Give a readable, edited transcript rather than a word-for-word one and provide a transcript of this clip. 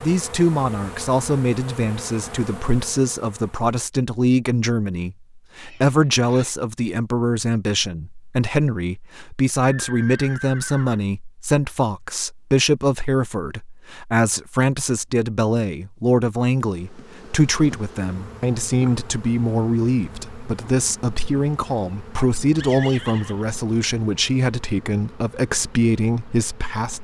These two monarchs also made advances to the princes of the Protestant League in Germany, ever jealous of the emperor's ambition, and Henry, besides remitting them some money, sent Fox, Bishop of Hereford, as Francis did Belay, Lord of Langley, to treat with them, and seemed to be more relieved. But this appearing calm proceeded only from the resolution which he had taken of expiating his past